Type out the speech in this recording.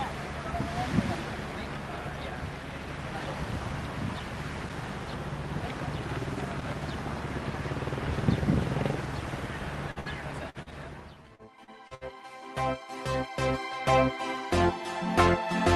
(no speech)